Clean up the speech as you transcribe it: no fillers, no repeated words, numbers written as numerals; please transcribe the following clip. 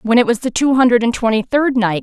When it was the 223rd night,